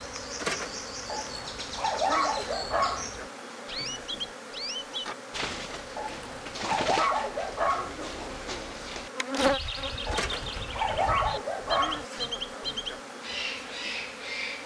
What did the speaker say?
(no speech)